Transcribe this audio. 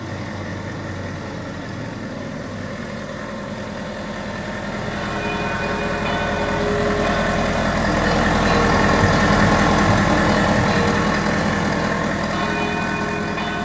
(no speech)